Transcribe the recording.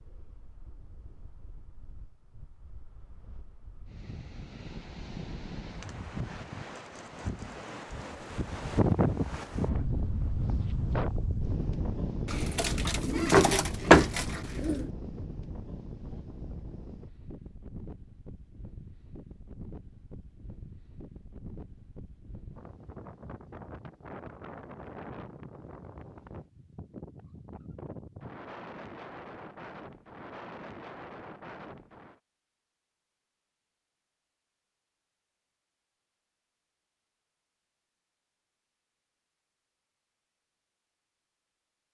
(no speech)